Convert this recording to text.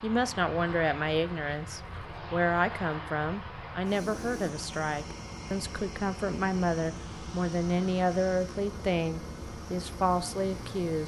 You must not wonder at my ignorance. Where I come from, I never heard of a strike. Could comfort my mother more than any other earthly thing is falsely accused.